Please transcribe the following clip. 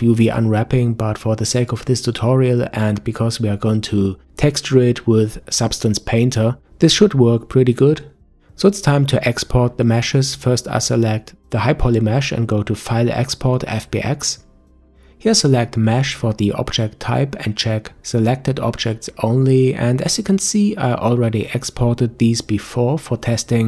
UV unwrapping, but for the sake of this tutorial and because we are going to texture it with Substance Painter, this should work pretty good. So it's time to export the meshes. First I select the high poly mesh and go to File, Export, FBX. Here select Mesh for the object type and check Selected Objects Only, and as you can see I already exported these before for testing